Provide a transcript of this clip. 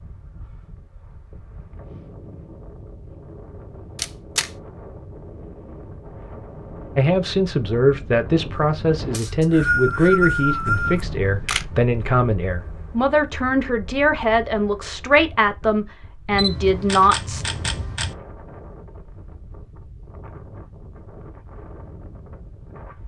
I have since observed that this process is attended with greater heat in fixed air than in common air. Mother turned her dear head and looked straight at them and did not.